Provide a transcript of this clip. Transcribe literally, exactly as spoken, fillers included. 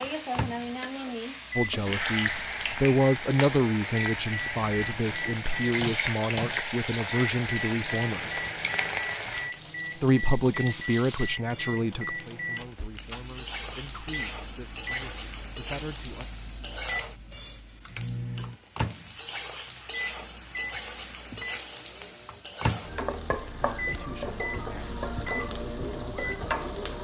jealousy, there was another reason which inspired this imperious monarch with an aversion to the reformers. The Republican spirit which naturally took place among the reformers increased this jealousy, the better to us.